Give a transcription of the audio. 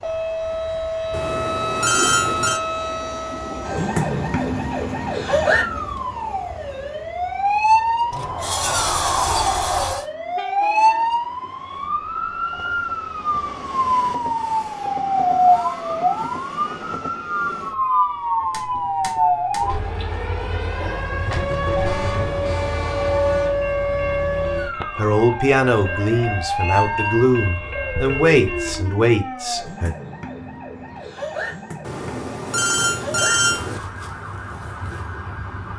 Her old piano gleams from out the gloom, and waits and waits.